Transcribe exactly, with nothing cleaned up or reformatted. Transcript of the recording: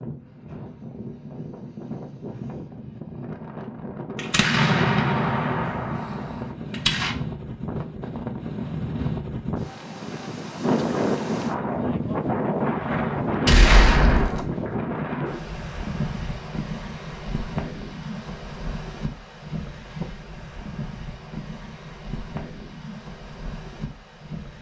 (no speech)